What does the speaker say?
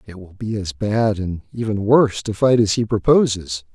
It will be as bad and even worse to fight as he proposes.